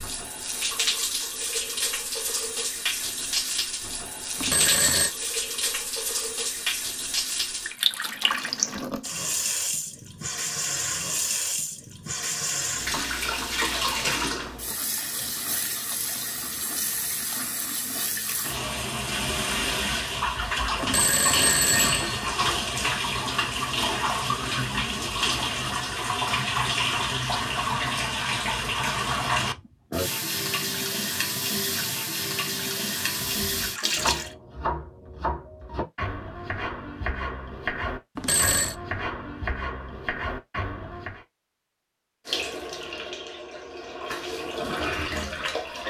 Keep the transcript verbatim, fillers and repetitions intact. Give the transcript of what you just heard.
(no speech)